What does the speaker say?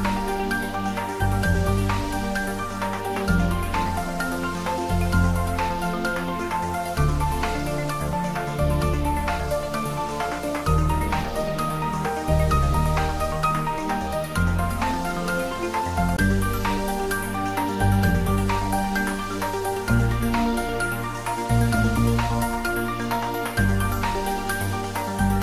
(no speech)